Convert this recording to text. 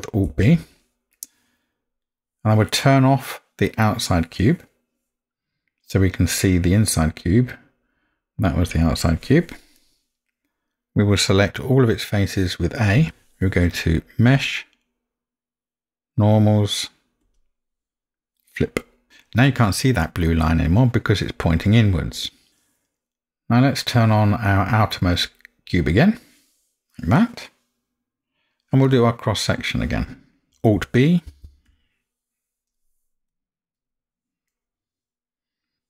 Alt B. And I would turn off the outside cube so we can see the inside cube. That was the outside cube. We will select all of its faces with A. We'll go to Mesh, Normals, Flip. Now you can't see that blue line anymore because it's pointing inwards. Now let's turn on our outermost cube again, like that. And we'll do our cross section again. Alt B.